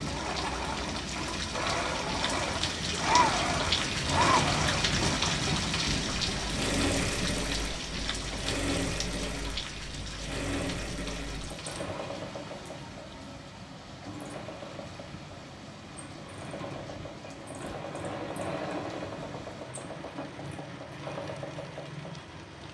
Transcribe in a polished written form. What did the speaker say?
(no speech)